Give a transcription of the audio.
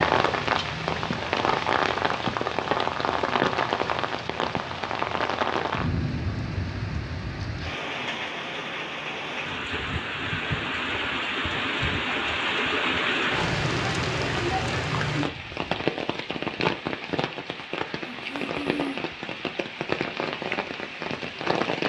(no speech)